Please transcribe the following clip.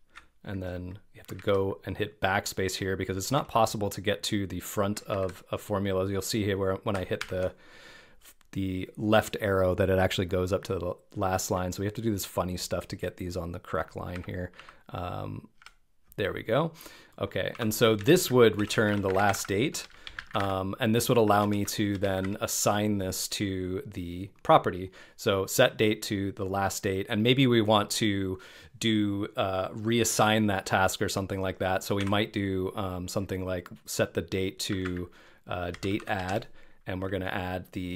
And then you have to go and hit backspace here because it's not possible to get to the front of a formula. You'll see here where when I hit the left arrow that it actually goes up to the last line. So we have to do this funny stuff to get these on the correct line here. There we go. Okay, and so this would return the last date. And this would allow me to then assign this to the property. So set date to the last date, and maybe we want to do reassign that task or something like that. So we might do something like set the date to date add, and we're going to add the